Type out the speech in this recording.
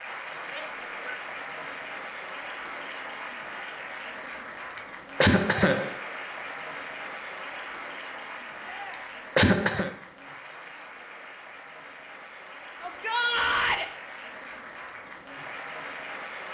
Oh God!